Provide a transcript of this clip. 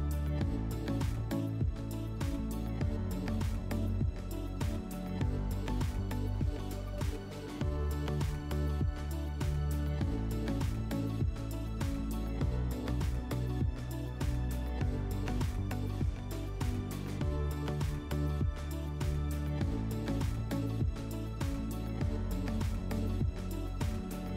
(no speech)